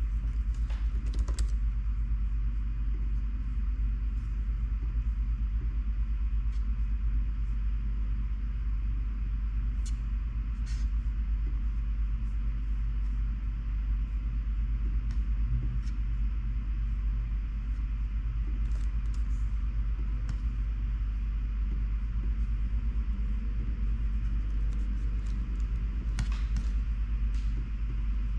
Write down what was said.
(no speech)